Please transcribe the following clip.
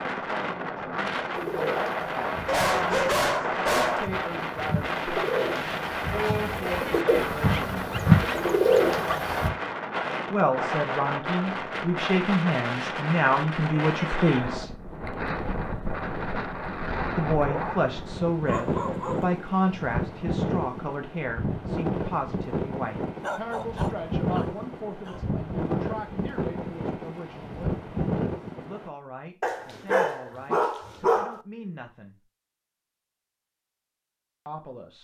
Well, said Reineke, we've shaken hands, and now you can do what you please. The boy flushed so red, that by contrast his straw-colored hair seemed positively white. The tire will stretch about 1/4 of its length and the track nearly to its original length. Look all right, sound all right, but you don't mean nothing. Opolis.